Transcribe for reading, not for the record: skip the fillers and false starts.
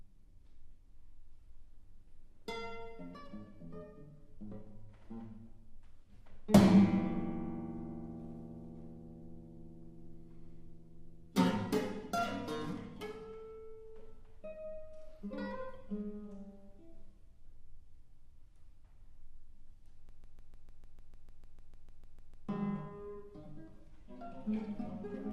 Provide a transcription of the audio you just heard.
(no speech)